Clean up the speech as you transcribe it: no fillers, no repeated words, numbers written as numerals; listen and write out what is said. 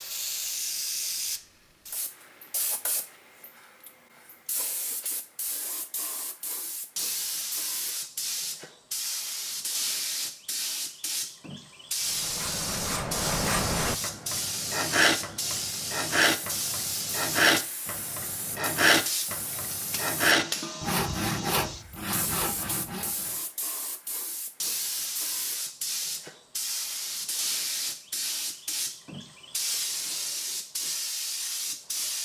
(no speech)